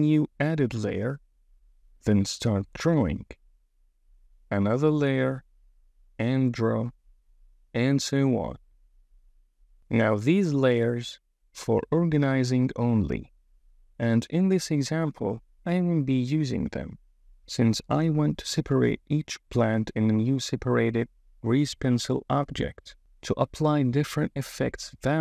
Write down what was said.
new edit layer, then start drawing. Another layer, and draw, and so on. Now these layers for organizing only, and in this example I will be using them, since I want to separate each plant in a new separated grease pencil object to apply different effects